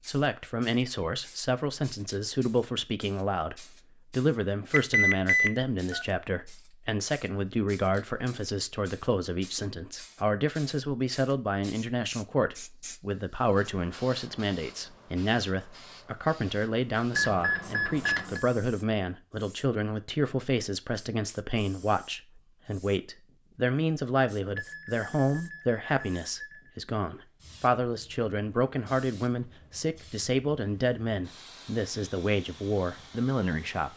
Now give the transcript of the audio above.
Select from any source several sentences suitable for speaking aloud. Deliver them first in the manner condemned in this chapter, and second with due regard for emphasis toward the close of each sentence. Our differences will be settled by an international court, with the power to enforce its mandates. In Nazareth, a carpenter laid down the saw and preached the brotherhood of man. Little children with tearful faces pressed against the pane watch and wait. Their means of livelihood, their home, their happiness, is gone. Fatherless children, broken-hearted women, sick, disabled, and dead men. This is the wage of war. The millinery shop,